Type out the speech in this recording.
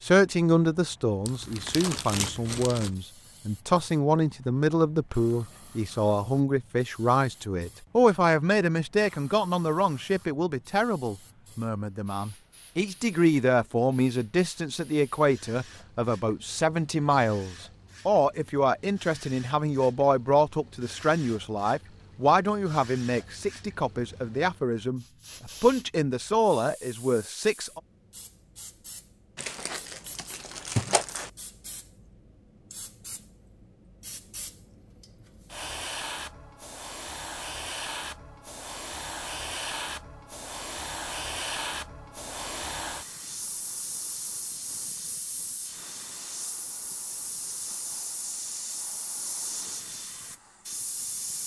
Searching under the stones, he soon found some worms, and tossing one into the middle of the pool, he saw a hungry fish rise to it. "Oh, if I have made a mistake and gotten on the wrong ship, it will be terrible," murmured the man. "Each degree, therefore, means a distance at the equator of about 70 miles. Or, if you are interested in having your boy brought up to the strenuous life, why don't you have him make 60 copies of the aphorism, 'A punch in the solar is worth 6...